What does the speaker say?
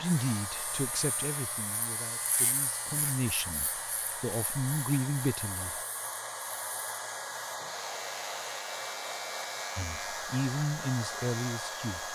indeed to accept everything without the least condemnation, though often grieving bitterly. And even in his earliest youth,